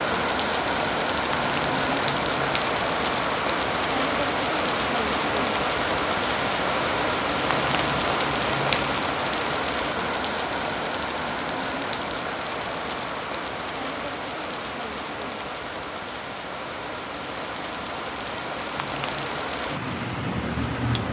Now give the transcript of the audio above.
(no speech)